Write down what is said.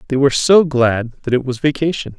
They were so glad that it was vacation.